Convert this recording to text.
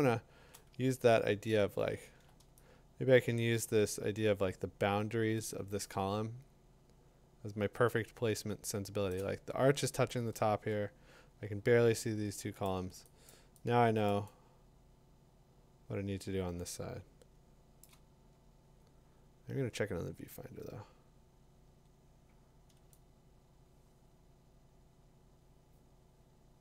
want to use that idea of like, maybe I can use this idea of like the boundaries of this column as my perfect placement sensibility. Like the arch is touching the top here. I can barely see these two columns. Now I know what I need to do on this side. I'm going to check it on the viewfinder though.